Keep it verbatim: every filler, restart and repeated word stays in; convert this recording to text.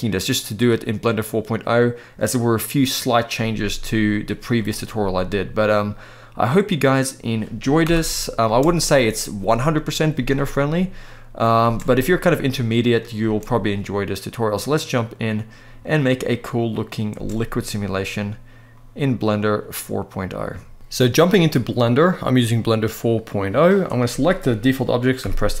That's just to do it in Blender four point oh, as there were a few slight changes to the previous tutorial I did. But um, I hope you guys enjoyed this. Um, I wouldn't say it's one hundred percent beginner friendly, um, but if you're kind of intermediate, you'll probably enjoy this tutorial. So let's jump in and make a cool looking liquid simulation in Blender four point oh. So jumping into Blender, I'm using Blender four point oh. I'm going to select the default objects and press